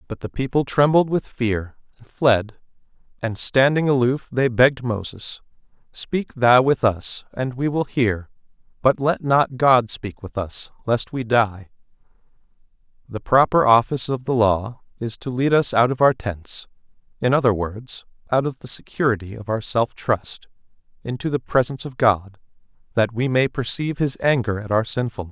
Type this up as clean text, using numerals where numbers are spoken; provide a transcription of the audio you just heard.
But the people trembled with fear and fled, and standing aloof they begged Moses, "Speak thou with us, and we will hear, but let not God speak with us, lest we die." The proper office of the law is to lead us out of our tents, in other words, out of the security of our self-trust, into the presence of God, that we may perceive His anger at our sinfulness.